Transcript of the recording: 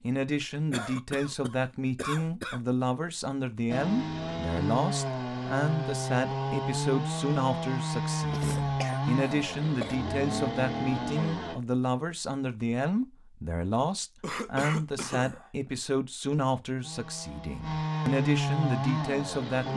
In addition, the details of that meeting of the lovers under the elm, their last, and the sad episode soon after succeeded. In addition, the details of that meeting of the lovers under the elm, their last, and the sad episode soon after succeeding. In addition, the details of that